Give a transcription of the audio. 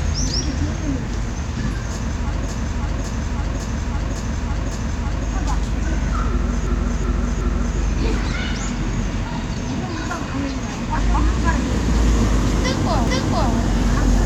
(no speech)